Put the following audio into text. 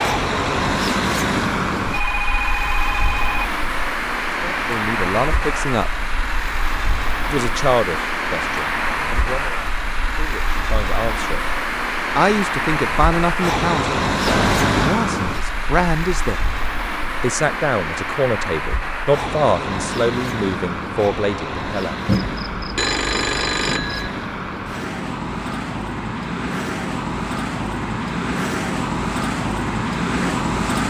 Will need a lot of fixing up. It was a childish question. Trying to answer it. I used to think it fine enough in the county. It wasn't as grand as this. They sat down at a corner table, not far from the slowly moving four-bladed propeller.